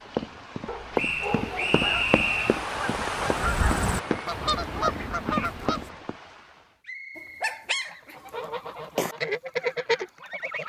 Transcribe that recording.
(no speech)